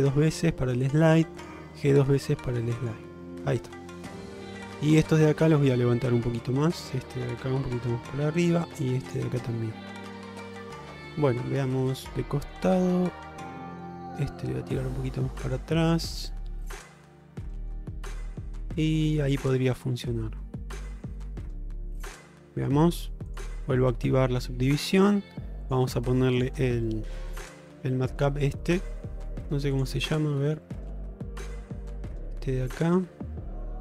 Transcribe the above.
2 veces para el slide, G 2 veces para el slide. Ahí está. Y estos de acá los voy a levantar un poquito más, este de acá un poquito más por arriba y este de acá también. Bueno, veamos de costado. Este le voy a tirar un poquito más para atrás. Y ahí podría funcionar. Veamos. Vuelvo a activar la subdivisión. Vamos a ponerle el matcap este. No sé cómo se llama, a ver. Este de acá.